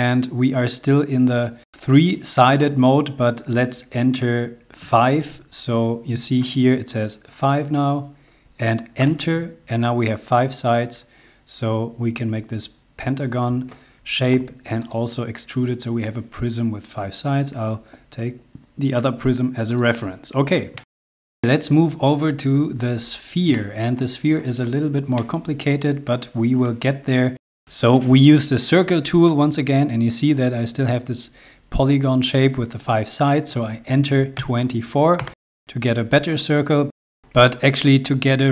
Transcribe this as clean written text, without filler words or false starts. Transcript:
and we are still in the 3-sided mode, but let's enter 5. So you see here it says 5 now, and enter, and now we have 5 sides. So we can make this pentagon shape and also extrude it so we have a prism with 5 sides. I'll take the other prism as a reference. Okay, let's move over to the sphere, and the sphere is a little bit more complicated, but we will get there. So we use the circle tool once again, and you see that I still have this polygon shape with the 5 sides. So I enter 24 to get a better circle, but actually to get a